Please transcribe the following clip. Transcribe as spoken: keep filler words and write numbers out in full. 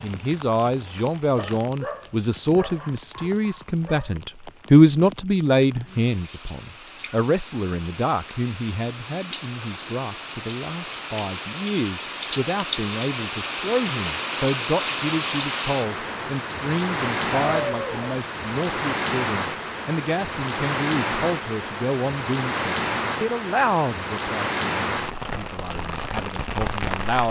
In his eyes, Jean Valjean was a sort of mysterious combatant who was not to be laid hands upon, a wrestler in the dark whom he had had in his grasp for the last five years without being able to throw him, though Dot did as she was told, and screamed and cried like the most naughty of children, and the gasping kangaroo told her to go on doing so. "Say it aloud," replied Javert. "People are in the habit of talking aloud